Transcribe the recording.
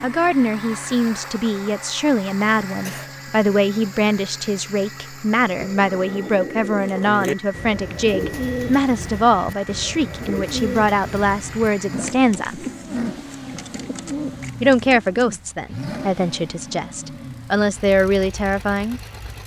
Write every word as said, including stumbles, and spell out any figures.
A gardener he seemed to be, yet surely a mad one, by the way he brandished his rake, madder by the way he broke ever and anon into a frantic jig, maddest of all by the shriek in which he brought out the last words of the stanza. You don't care for ghosts, then? I ventured to suggest. Unless they are really terrifying?